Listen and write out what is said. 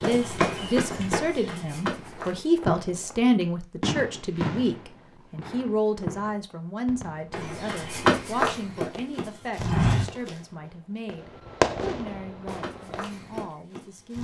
This disconcerted him, for he felt his standing with the church to be weak, and he rolled his eyes from one side to the other, watching for any effect the disturbance might have made. Ordinary life in all was the skin